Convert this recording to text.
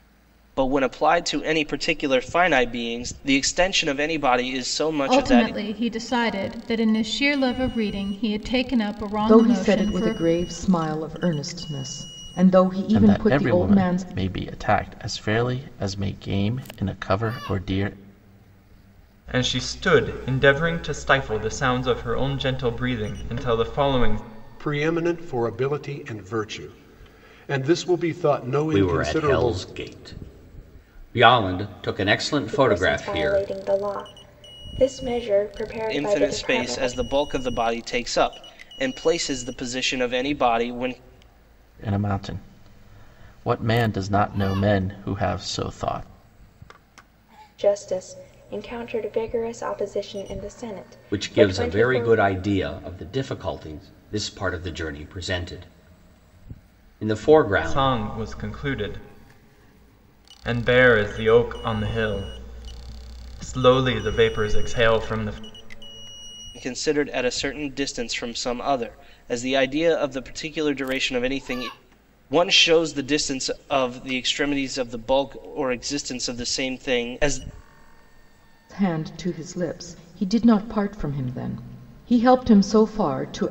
But when applied to any particular finite beings, the extension of any body is so much of that... Ultimately, he decided that in his sheer love of reading, he had taken up a wrong notion. Though he said it with a grave smile of earnestness, and though he even put the old man's... may be attacked as fairly as may game in a cover or deer... And she stood, endeavoring to stifle the sounds of her own gentle breathing until the following... preeminent for ability and virtue. And this will be thought no inconsiderable... We were at Hell's Gate. Bjaaland took an excellent photograph here. Violating the law. This measure, prepared infinite by the space as the bulk of the body takes up, and places the position of any body when... in a mountain. What man does not know men who have so thought? Justice encountered vigorous opposition in the Senate, which gives a very good idea of the difficulties this part of the journey presented. In the foreground, the song was concluded, and bare is the oak on the hill. Slowly the vapors exhale from the... considered at a certain distance from some other, as the idea of the particular duration of anything... One shows the distance of the extremities of the bulk or existence of the same thing as... hand to his lips. He did not part from him then. He helped him so far to